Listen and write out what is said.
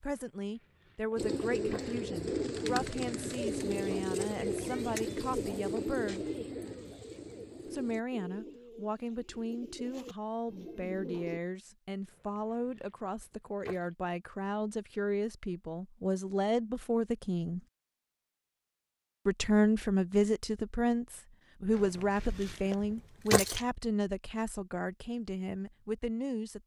Presently, there was a great confusion. Rough hands seized Mariana, and somebody caught the yellow bird. So Mariana, walking between two halberdiers and followed across the courtyard by crowds of curious people, was led before the king. Returned from a visit to the prince, who was rapidly failing, when the captain of the castle guard came to him with the news that